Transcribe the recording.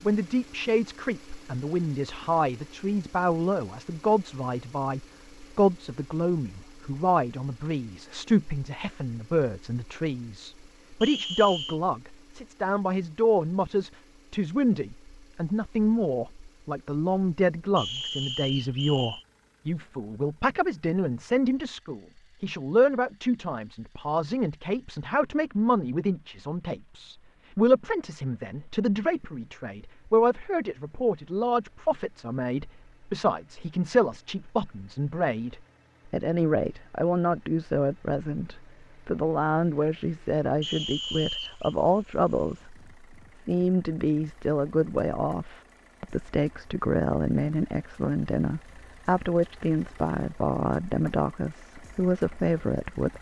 When the deep shades creep and the wind is high, the trees bow low as the gods ride by, gods of the gloaming who ride on the breeze, stooping to heaven the birds and the trees. But each dull glug sits down by his door and mutters, "'Tis windy," and nothing more, like the long dead glugs in the days of yore. You fool, we'll pack up his dinner and send him to school. He shall learn about 2 times and parsing and capes and how to make money with inches on tapes. We'll apprentice him then to the drapery trade, where I've heard it reported large profits are made. Besides, he can sell us cheap buttons and braid. At any rate, I will not do so at present, for the land where she said I should be quit of all troubles seemed to be still a good way off. The steaks to grill and made an excellent dinner, after which the inspired bard Demodocus, who was a favourite with